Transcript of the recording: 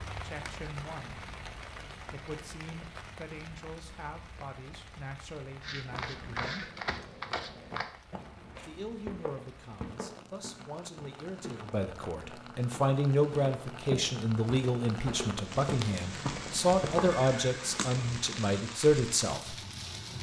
Section 1. It would seem that angels have bodies naturally united to them. The ill humor of the Commons, thus wantonly irritated by the court, and finding no gratification in the legal impeachment of Buckingham, sought other objects on which it might exert itself.